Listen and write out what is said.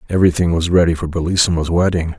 Everything was ready for Bellissimo's wedding.